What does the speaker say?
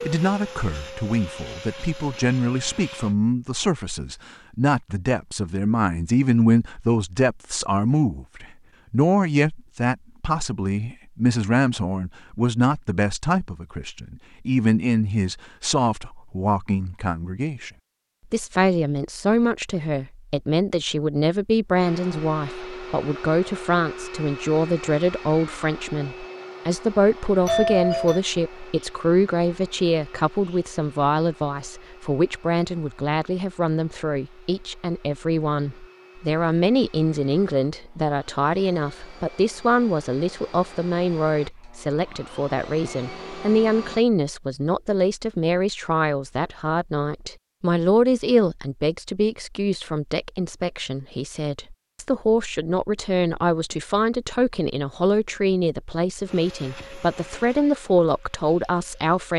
It did not occur to Wingfold that people generally speak from the surfaces, not the depths of their minds, even when those depths are moved, nor yet that possibly Mrs. Ramshorn was not the best type of a Christian, even in his soft-walking congregation. This failure meant so much to her. It meant that she would never be Brandon's wife, but would go to France to endure the dreaded old Frenchman. As the boat put off again for the ship, its crew gave a cheer coupled with some vile advice, for which Brandon would gladly have run them through, each and every one. There are many inns in England that are tidy enough, but this one was a little off the main road, selected for that reason, and the uncleanness was not the least of Mary's trials that hard night. "My lord is ill, and begs to be excused from deck inspection," he said. As the horse should not return, I was to find a token in a hollow tree near the place of meeting, but the thread in the forelock told us our friend